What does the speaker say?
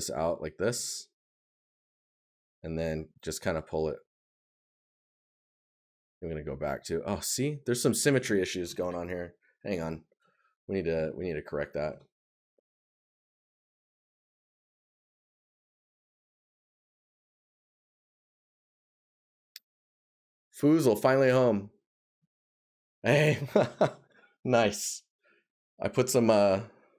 this out like this, and then just kind of pull it. I'm going to go back to, oh, see, there's some symmetry issues going on here. Hang on. We need to correct that. Foozle, finally home. Hey, nice. I put some